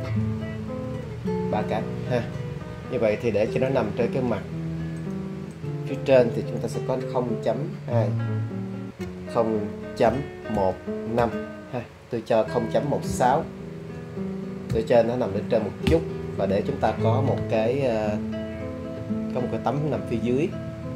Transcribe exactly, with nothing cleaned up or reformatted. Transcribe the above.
ba cánh ha. Như vậy thì để cho nó nằm trên cái mặt phía trên thì chúng ta sẽ có không chấm hai, không chấm một năm ha. Tôi cho không chấm một sáu để cho nó nằm lên trên một chút, và để chúng ta có một cái có một cái tấm nằm phía dưới